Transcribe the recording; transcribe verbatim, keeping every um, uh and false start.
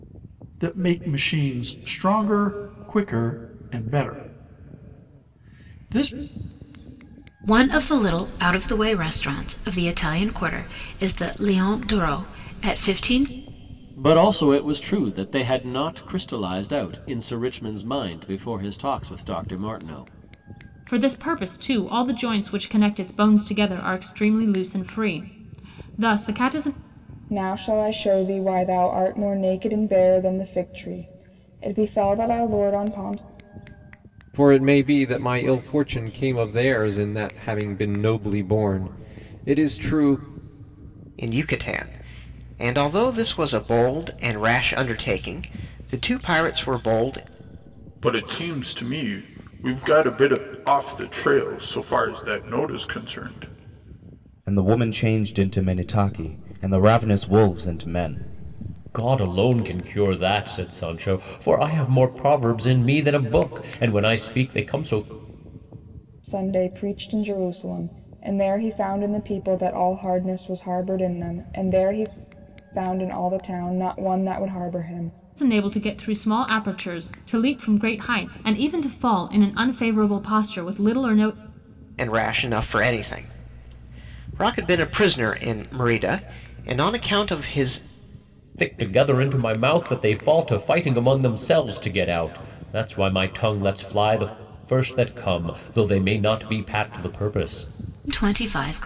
that make machines stronger, quicker, and better. This One of the little out-of-the-way restaurants of the Italian Quarter is the Leon d'Oro at fifteen. But also it was true that they had not crystallized out in Sir Richmond's mind before his talks with Doctor Martineau. For this purpose, too, all the joints which connect its bones together are extremely loose and free. Thus the cat is a... Now shall I show thee why thou art more naked and bare than the fig tree. It befell that our Lord on Palms... For it may be that my ill fortune came of theirs in that having been nobly born. It is true... In Yucatan. And although this was a bold and rash undertaking, the two pirates were bold... But it seems to me we've got a bit of off the trail so far as that note is concerned. And the woman changed into Minitaki, and the ravenous wolves into men. God alone can cure that, said Sancho, for I have more proverbs in me than a book, and when I speak they come so... Sunday preached in Jerusalem, and there he found in the people that all hardness was harbored in them, and there he found in all the town not one that would harbor him. Unable to get through small apertures, to leap from great heights, and even to fall in an unfavorable posture with little or no... And rash enough for anything. Rock had been a prisoner in Merida, and on account of his... Thick together into my mouth that they fall to fighting among themselves to get out. That's why my tongue lets fly the first that come, though they may not be pat to the purpose. Twenty-five.